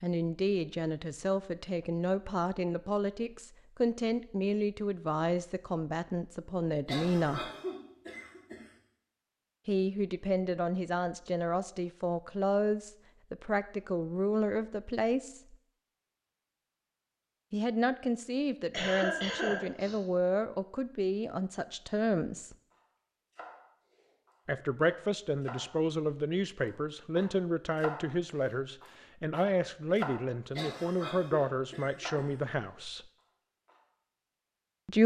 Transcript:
and indeed Janet herself had taken no part in the politics, content merely to advise the combatants upon their demeanour. He who depended on his aunt's generosity for clothes, the practical ruler of the place. He had not conceived that parents and children ever were or could be on such terms. After breakfast and the disposal of the newspapers, Linton retired to his letters, and I asked Lady Linton if one of her daughters might show me the house.